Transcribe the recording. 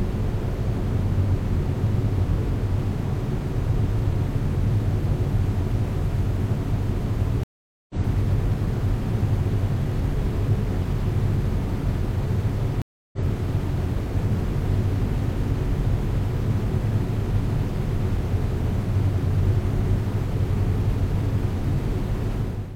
(no speech)